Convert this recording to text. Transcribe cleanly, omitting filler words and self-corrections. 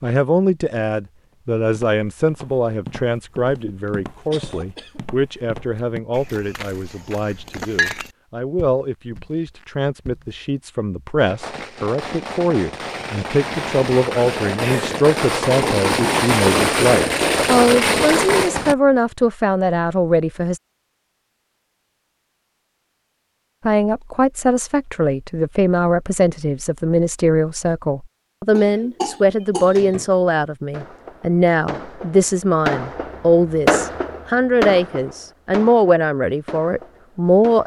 I have only to add that as I am sensible I have transcribed it very coarsely, which after having altered it I was obliged to do, I will, if you please to transmit the sheets from the press, correct it for you, and take the trouble of altering any stroke of satire which you may dislike. Oh, wasn't he just clever enough to have found that out already for his playing up quite satisfactorily to the female representatives of the ministerial circle. The men sweated the body and soul out of me, and now this is mine, all this, 100 acres, and more when I'm ready for it, more